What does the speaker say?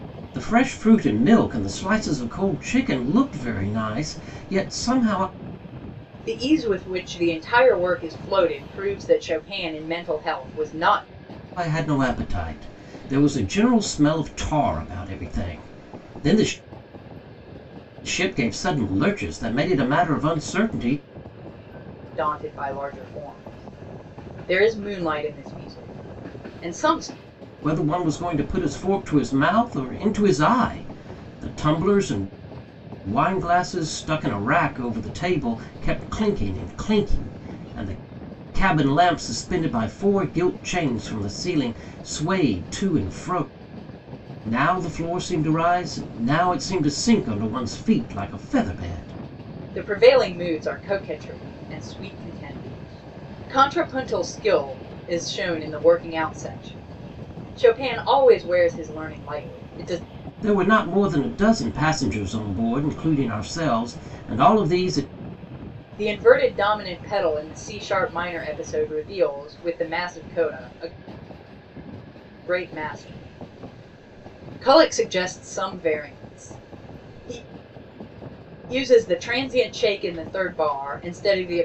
The fresh fruit and milk and the slices of cold chicken looked very nice, yet somehow... The ease with which the entire work is floated proves that Chopin in mental health was not... I had no appetite. There was a general smell of tar about everything. Then the ship gave sudden lurches that made it a matter of uncertainty. Daunted by larger forms. There is moonlight in this music. And some... Whether one was going to put his fork to his mouth or into his eye. The tumblers and wine glasses stuck in a rack over the table kept clinking and clinking, and the cabin lamp suspended by 4 gilt chains from the ceiling swayed to and fro. Now the floor seemed to rise, now it seemed to sink under one's feet like a feather bed. The prevailing moods are coquetry and sweet content. Contrapuntal skill is shown in the working out section. Chopin always wears his learning lightly. There were not more than a dozen passengers on board, including ourselves, and all of these... The inverted dominant pedal in the C-sharp minor episode reveals, with the massive coda, a great master. Kullak suggests some variants. He uses the transient shake in the 3rd bar instead of the